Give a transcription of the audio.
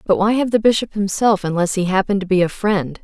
But why have the bishop himself unless he happened to be a friend?